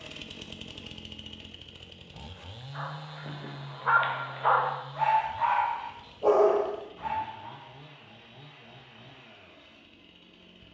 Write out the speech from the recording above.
(no speech)